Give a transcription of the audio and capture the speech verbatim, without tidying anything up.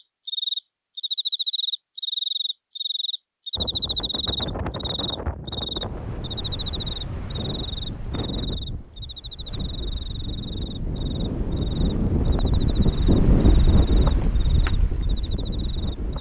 (no speech)